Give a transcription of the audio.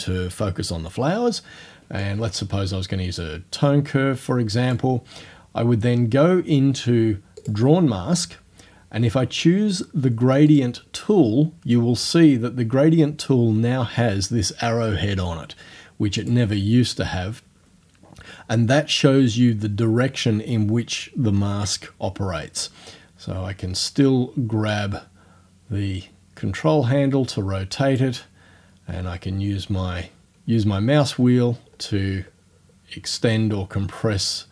to focus on the flowers. And let's suppose I was going to use a tone curve, for example. I would then go into Drawn Mask, and if I choose the gradient tool, you will see that the gradient tool now has this arrowhead on it, which it never used to have. And that shows you the direction in which the mask operates. So I can still grab the control handle to rotate it, and I can use my mouse wheel to extend or compress